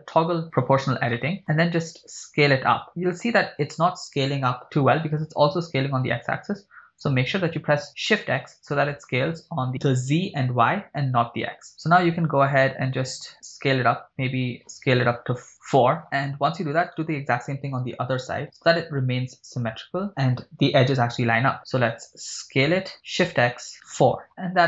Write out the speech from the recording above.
toggle proportional editing and then just scale it up. You'll see that it's not scaling up too well because it's also scaling on the x-axis. So make sure that you press Shift X so that it scales on the Z and Y and not the X. So now you can go ahead and just scale it up, maybe scale it up to 4. And once you do that, do the exact same thing on the other side so that it remains symmetrical and the edges actually line up. So let's scale it, Shift X, 4. And that